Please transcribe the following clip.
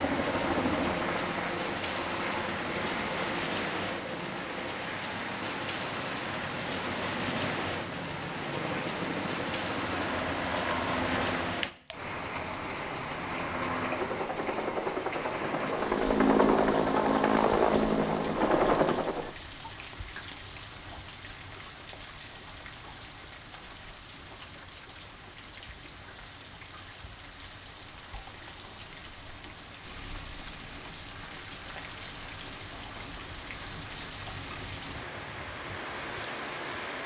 (no speech)